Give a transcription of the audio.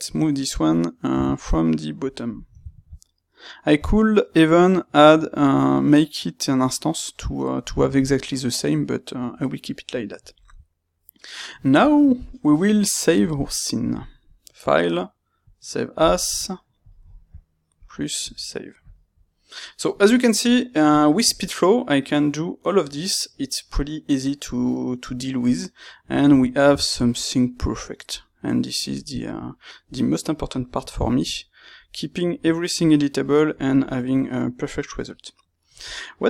let's move this one from the bottom. I could even add make it an instance to have exactly the same, but I will keep it like that. Now we will save our scene. File, save as, plus save. So as you can see, with SpeedFlow I can do all of this. It's pretty easy to deal with, and we have something perfect. And this is the most important part for me, keeping everything editable and having a perfect result. What